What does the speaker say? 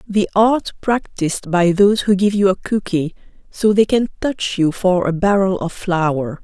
The art practiced by those who give you a cookie so they can touch you for a barrel of flour.